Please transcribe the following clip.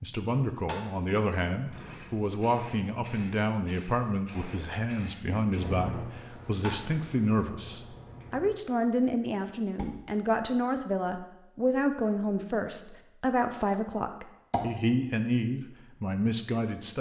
Mr. Bundercombe, on the other hand, who was walking up and down the apartment with his hands behind his back, was distinctly nervous. I reached London in the afternoon, and got to North Villa, without going home first, about 5 o'clock. He and Eve, my misguided